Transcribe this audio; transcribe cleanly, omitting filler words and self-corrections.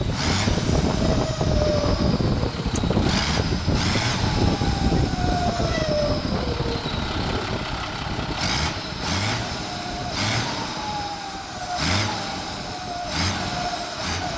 (no speech)